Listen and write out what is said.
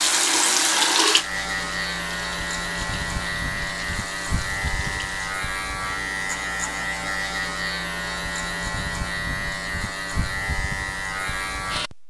(no speech)